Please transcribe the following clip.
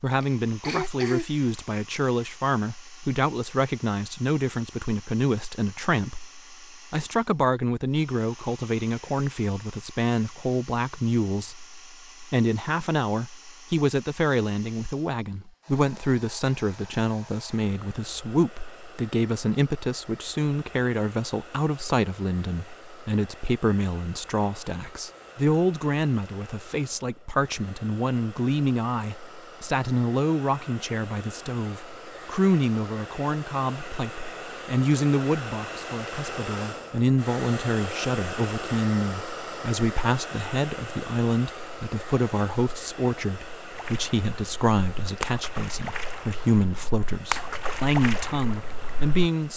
for having been gruffly refused by a churlish farmer, who doubtless recognized no difference between a canoeist and a tramp, I struck a bargain with a Negro cultivating a cornfield with a span of coal-black mules, and in half an hour he was at the ferry landing with a wagon. We went through the center of the channel thus made with a swoop that gave us an impetus which soon carried our vessel out of sight of Linden and its paper mill and straw stacks. The old grandmother, with a face like parchment and one gleaming eye, sat in a low rocking chair by the stove, crooning over a corncob pipe and using the wood box for a cuspidor. An involuntary shudder overcame me as we passed the head of the island at the foot of our host's orchard, which he had described as a catch basin for human floaters. Clangy tongue, and being